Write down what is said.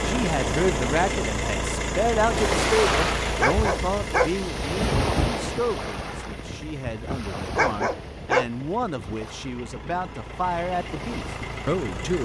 She had heard the racket and had sped out to the stable, only thought being 2 stovepigs which she had under the barn, and one of which she was about to fire at the beast. Oh, 2